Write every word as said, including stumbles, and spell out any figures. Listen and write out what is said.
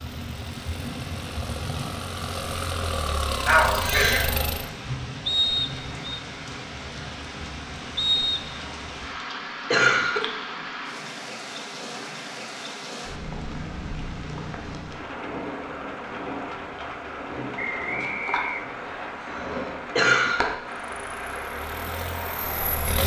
(no speech)